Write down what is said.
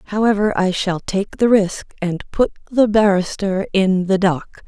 However, I shall take the risk and put the barrister in the dock.